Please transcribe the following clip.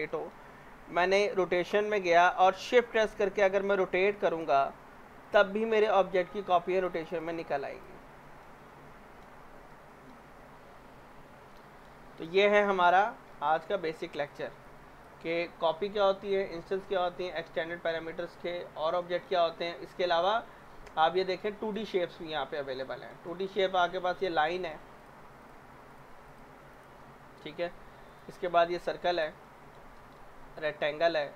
हो, मैंने रोटेशन में गया और शिफ्ट प्रेस करके अगर मैं रोटेट करूँगा तब भी मेरे ऑब्जेक्ट की कॉपी रोटेशन में निकल आएगी। तो ये है हमारा आज का बेसिक लेक्चर कि कॉपी क्या होती है, इंस्टेंस क्या होती हैं, एक्सटेंडेड पैरामीटर्स के और ऑब्जेक्ट क्या होते हैं। इसके अलावा आप ये देखें 2D शेप्स भी यहाँ पे अवेलेबल हैं। 2D शेप आपके पास ये लाइन है, ठीक है, इसके बाद ये सर्कल है, रेक्टेंगल है,